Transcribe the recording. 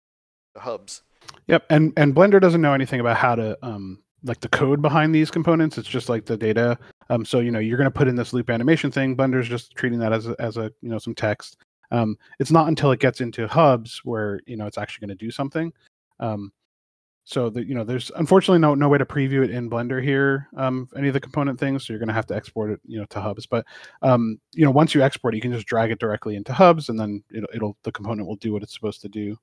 hubs. Yep, and Blender doesn't know anything about how to like the code behind these components. It's just like the data. So you're going to put in this loop animation thing. Blender's just treating that as a some text. It's not until it gets into hubs where it's actually going to do something. So that there's unfortunately no way to preview it in Blender here. Any of the component things, so you're going to have to export it to hubs. But once you export it, you can just drag it directly into hubs, and then the component will do what it's supposed to do.